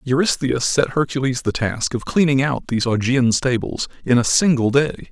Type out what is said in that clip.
Eurystheus set Hercules the task of cleaning out these Augean stables in a single day.